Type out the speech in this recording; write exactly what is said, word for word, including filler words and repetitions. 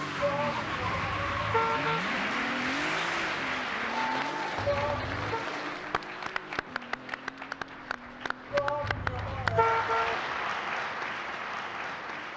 (no speech)